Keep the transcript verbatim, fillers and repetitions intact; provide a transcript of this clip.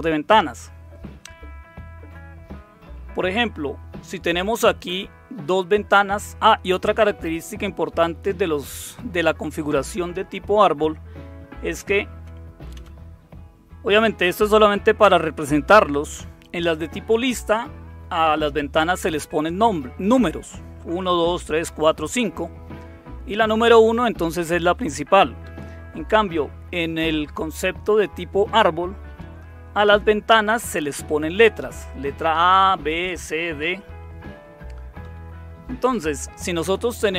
de ventanas. Por ejemplo, si tenemos aquí dos ventanas, ah, y otra característica importante de los de la configuración de tipo árbol es que, obviamente esto es solamente para representarlos, en las de tipo lista a las ventanas se les ponen números, uno, dos, tres, cuatro, cinco, y la número uno entonces es la principal. En cambio, en el concepto de tipo árbol, a las ventanas se les ponen letras, letra A, B, C, D. Entonces, si nosotros tenemos